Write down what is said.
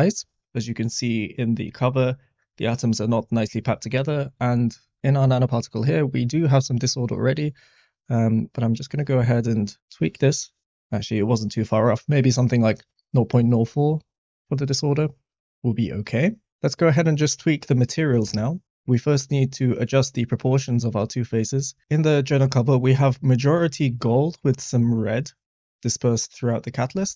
As you can see in the cover, the atoms are not nicely packed together, and in our nanoparticle here, we do have some disorder already, but I'm just going to go ahead and tweak this. Actually, it wasn't too far off. Maybe something like 0.04 for the disorder will be okay. Let's go ahead and just tweak the materials now. We first need to adjust the proportions of our two faces. In the journal cover, we have majority gold with some red dispersed throughout the catalyst.